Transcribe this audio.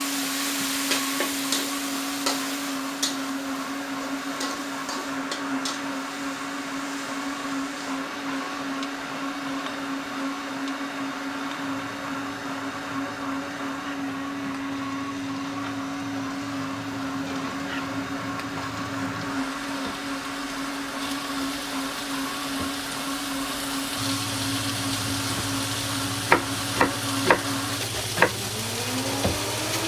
(no speech)